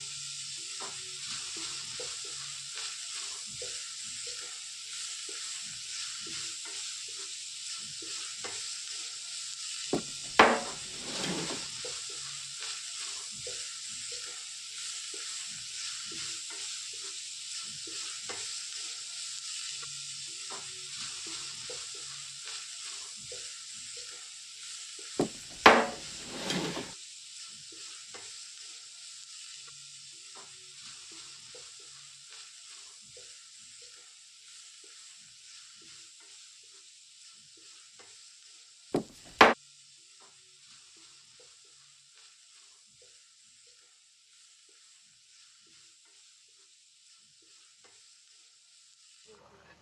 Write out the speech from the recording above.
(no speech)